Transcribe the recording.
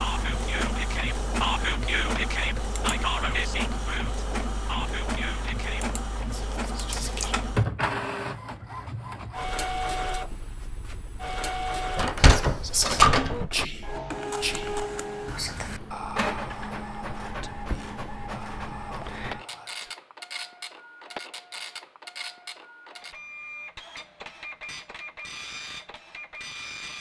(no speech)